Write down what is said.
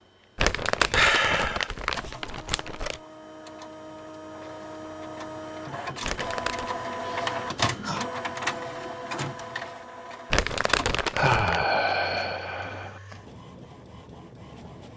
(no speech)